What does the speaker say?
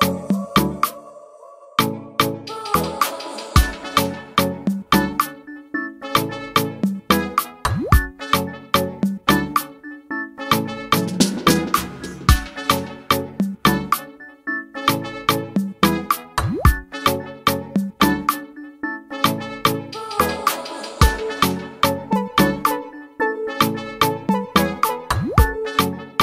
(no speech)